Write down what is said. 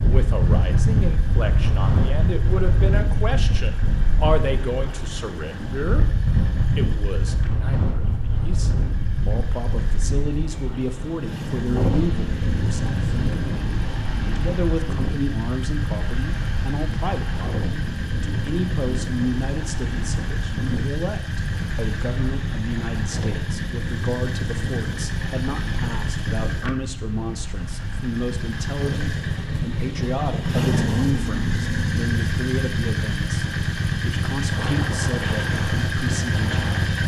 With a rising inflection on the end, it would have been a question. Are they going to surrender? It was neither of these. All proper facilities will be afforded for their removal from South Africa, together with company arms and property, and all private property, to any post in the United States of which you may elect. By the government of the United States, with regard to the forts, had not passed without earnest remonstrance from the most intelligent and patriotic of its own friends during the period of the events which constitute the subject of the preceding chapter.